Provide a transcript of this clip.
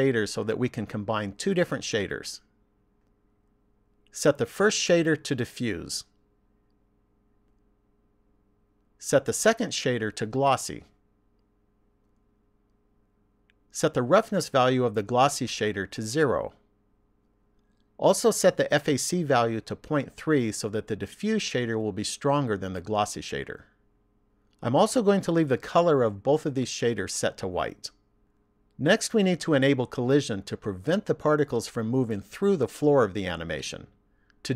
shaders so that we can combine two different shaders. Set the first shader to diffuse. Set the second shader to glossy. Set the roughness value of the glossy shader to 0. Also set the FAC value to 0.3 so that the diffuse shader will be stronger than the glossy shader. I'm also going to leave the color of both of these shaders set to white. Next, we need to enable collision to prevent the particles from moving through the floor of the animation. To